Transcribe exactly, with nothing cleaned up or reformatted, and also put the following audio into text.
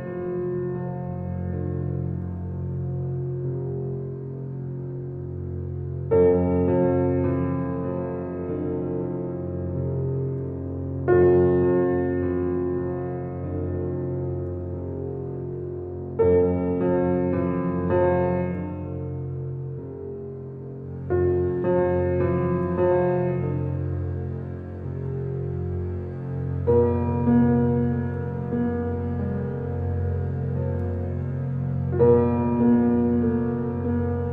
(no speech)